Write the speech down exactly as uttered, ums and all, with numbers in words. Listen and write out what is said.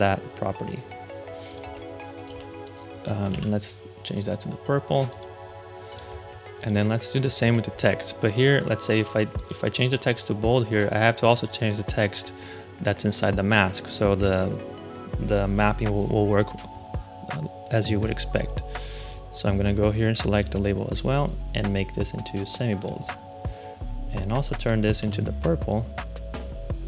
that property. Um, let's change that to the purple. And then let's do the same with the text. But here, let's say if I if I change the text to bold here, I have to also change the text that's inside the mask. So the the mapping will, will work as you would expect. So I'm gonna go here and select the label as well and make this into semi-bold. And also turn this into the purple.